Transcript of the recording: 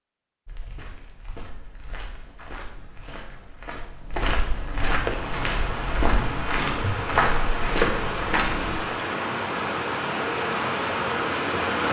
(no speech)